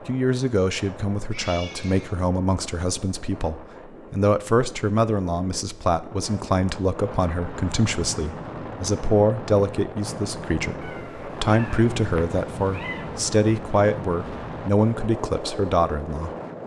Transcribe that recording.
2 years ago, she had come with her child to make her home amongst her husband's people, and though at first her mother-in-law, Mrs. Platt, was inclined to look upon her contemptuously as a poor, delicate, useless creature, time proved to her that for steady, quiet work no one could eclipse her daughter-in-law.